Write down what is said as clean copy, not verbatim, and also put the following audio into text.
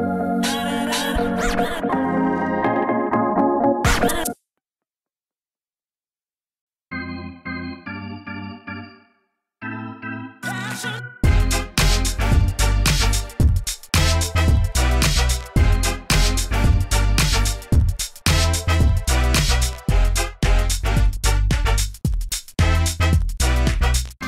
(no speech)